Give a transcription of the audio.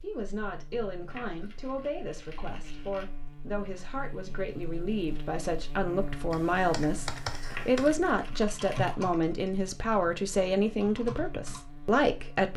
He was not ill-inclined to obey this request, for, though his heart was greatly relieved by such unlooked-for mildness, it was not just at that moment in his power to say anything to the purpose. Like, at